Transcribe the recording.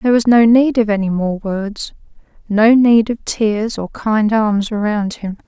There was no need of any more words, no need of tears or kind arms around him.